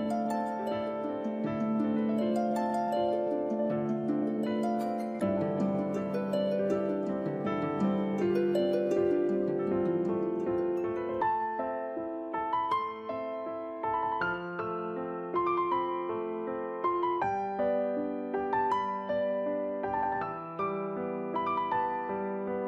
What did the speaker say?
(no speech)